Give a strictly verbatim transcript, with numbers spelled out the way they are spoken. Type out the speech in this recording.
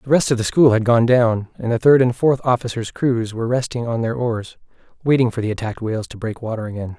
The rest of the school had gone down, and the third and fourth officers' crews were resting on their oars, waiting for the attacked whales to break water again.